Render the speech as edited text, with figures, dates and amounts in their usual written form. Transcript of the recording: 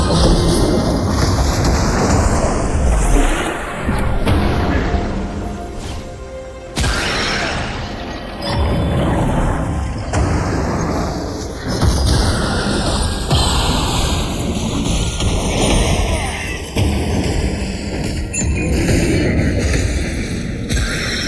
(no speech)